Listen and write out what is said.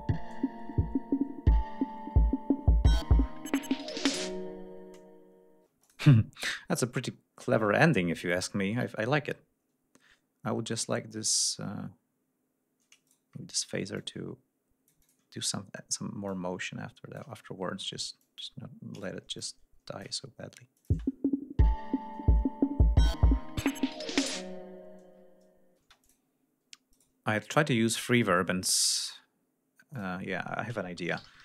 That's a pretty clever ending, if you ask me. I like it. I would just like this this phaser to do some more motion afterwards. Just not let it just die so badly. I try to use free verb, and yeah, I have an idea.